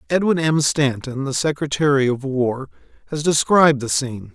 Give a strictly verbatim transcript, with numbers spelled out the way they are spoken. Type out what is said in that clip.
Edwin M. Stanton, the Secretary of War, has described the scene.